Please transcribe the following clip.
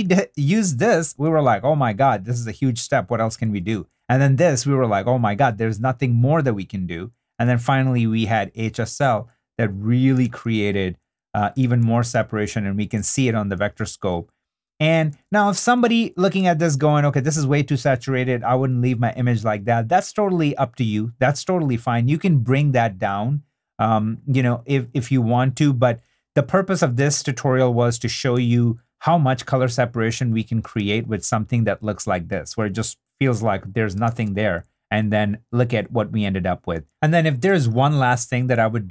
used this, we were like, oh my God, this is a huge step. What else can we do? And then this, we were like, oh my God, there's nothing more that we can do. And then finally, we had HSL that really created even more separation, and we can see it on the vector scope. And now if somebody looking at this going, okay, this is way too saturated, I wouldn't leave my image like that. That's totally up to you. That's totally fine. You can bring that down, you know, if you want to. But the purpose of this tutorial was to show you how much color separation we can create with something that looks like this, where it just feels like there's nothing there. And then look at what we ended up with. And then if there's one last thing that I would